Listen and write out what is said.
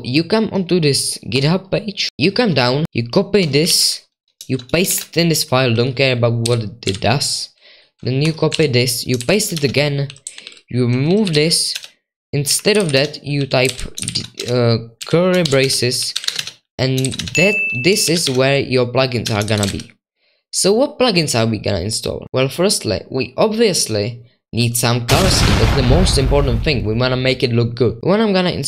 You come onto this GitHub page, you come down, you copy this, you paste it in this file, don't care about what it does. Then you copy this, you paste it again, you remove this. Instead of that, you type curly braces, and this is where your plugins are gonna be. So what plugins are we gonna install? Well, firstly, we obviously need some color scheme. That's the most important thing. We wanna make it look good. The one I'm gonna